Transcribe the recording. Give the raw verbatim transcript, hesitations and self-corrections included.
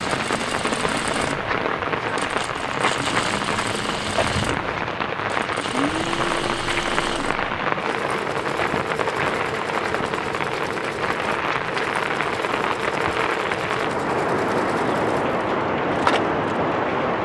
(no speech)